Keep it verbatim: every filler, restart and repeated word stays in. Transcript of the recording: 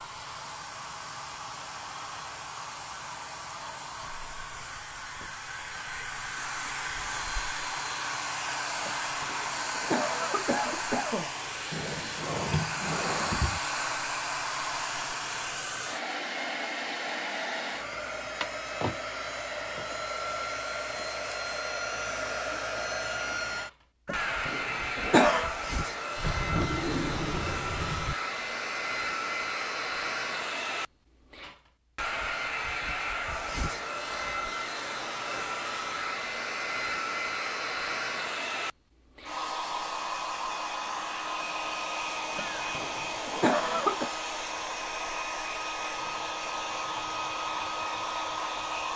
(no speech)